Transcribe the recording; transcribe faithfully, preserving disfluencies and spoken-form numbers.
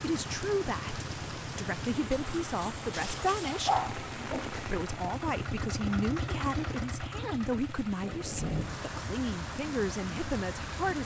It is true that, directly he bit a piece off, the rest vanished. But it was all right, because he knew he had it in his hand, though he could neither see. The clinging fingers and hit them as hard as